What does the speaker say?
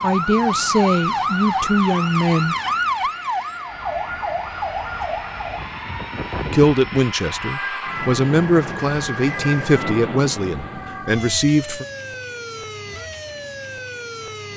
I dare say, you two young men killed at Winchester was a member of the class of 1850 at Wesleyan and received